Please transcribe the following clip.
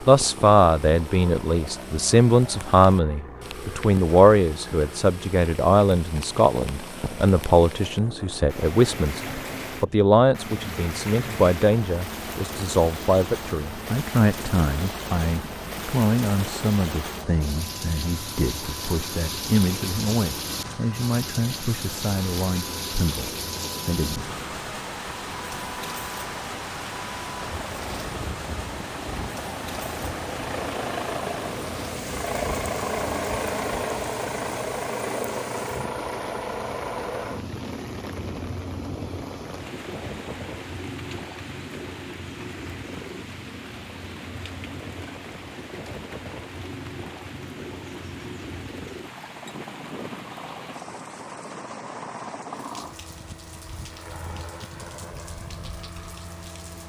Thus far there had been at least the semblance of harmony between the warriors who had subjugated Ireland and Scotland and the politicians who sat at Westminster. But the alliance which had been cemented by danger was dissolved by a victory. I try at times by dwelling on some of the things that he did to push that image of him away, as you might try to push aside a large symbol. I didn't.